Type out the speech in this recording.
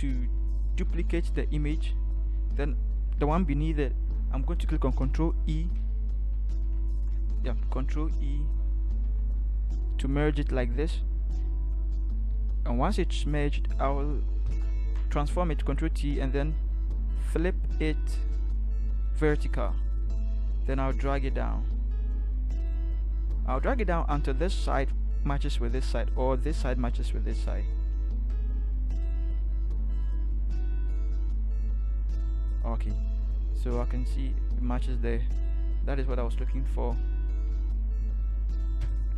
to duplicate the image, then the one beneath it, I'm going to click on Control E. Yeah, Control E to merge it like this. And once it's merged, I'll transform it, Control T, and then flip it vertical. Then I'll drag it down. I'll drag it down until this side matches with this side, or this side matches with this side. Okay, so I can see it matches there. That is what I was looking for.